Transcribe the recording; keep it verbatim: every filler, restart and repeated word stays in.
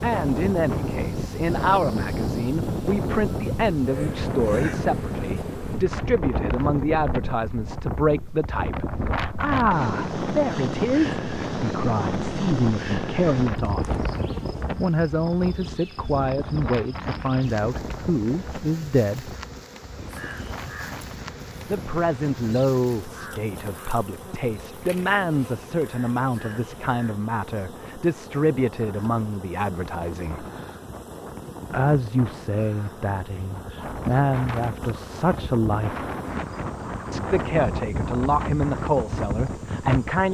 And in any case, in our magazine, we print the end of each story separately, distributed among the advertisements to break the type. Ah, there it is, he cried, seizing it and carrying it off. One has only to sit quiet and wait to find out who is dead. The present low state of public taste demands a certain amount of this kind of matter distributed among the advertising. As you say, that age, and after such a life, ask the caretaker to lock him in the coal cellar and kind